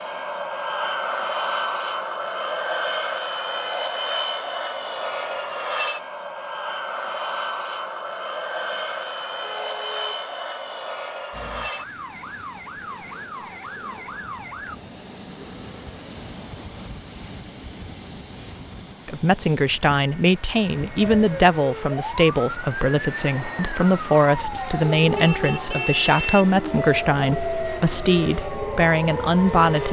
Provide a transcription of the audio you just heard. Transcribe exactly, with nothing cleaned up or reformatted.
Metzingerstein may tame even the devil from the stables of Berlifitzing. From the forest to the main entrance of the Chateau Metzingerstein, a steed bearing an unbonneted